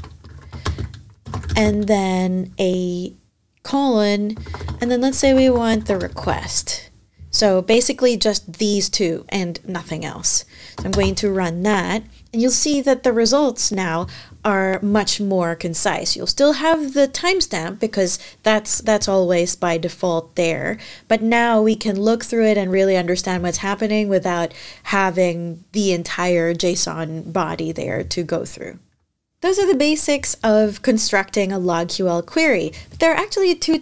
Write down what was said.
and then a colon, and then let's say we want the request. So basically just these two and nothing else. So I'm going to run that, and you'll see that the results now are much more concise. You'll still have the timestamp because that's always by default there, but now we can look through it and really understand what's happening without having the entire JSON body there to go through. Those are the basics of constructing a LogQL query. But there are actually two